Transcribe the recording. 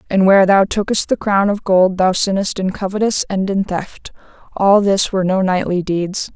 And where thou tookest the crown of gold, thou sinnest in covetous and in theft. All this were no knightly deeds.